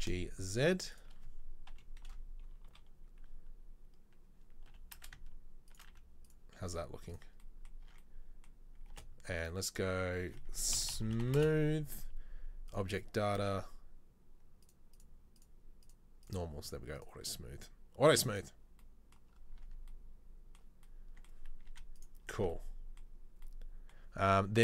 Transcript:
GZ. How's that looking? And let's go smooth, object data, normals. There we go, auto smooth. Auto smooth. Cool.